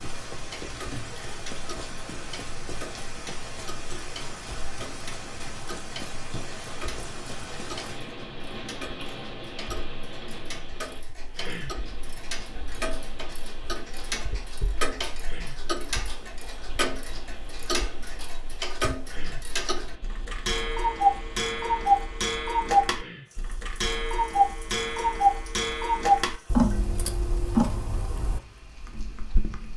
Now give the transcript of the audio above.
(no speech)